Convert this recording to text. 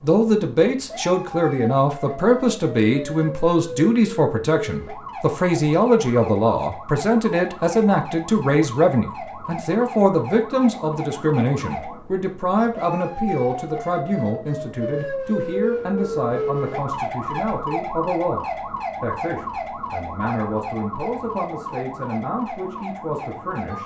Though the debates showed clearly enough the purpose to be to impose duties for protection, the phraseology of the law presented it as enacted to raise revenue, and therefore the victims of the discrimination were deprived of an appeal to the tribunal instituted to hear and decide on the constitutionality of a law, taxation, and the manner was to impose upon the states an amount which each was to furnish